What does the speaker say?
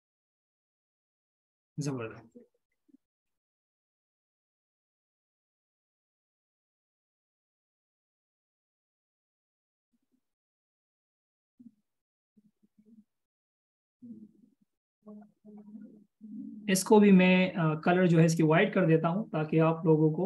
जबरदस्त। इसको भी मैं कलर जो है इसकी वाइट कर देता हूं ताकि आप लोगों को